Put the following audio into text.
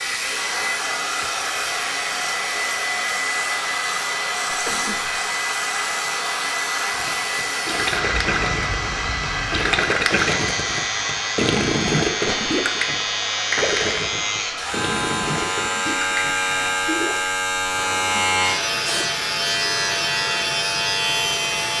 (no speech)